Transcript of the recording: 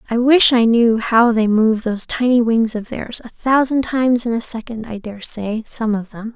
I wish I knew how they move those tiny wings of theirs, 1,000 times in a second, I dare say, some of them.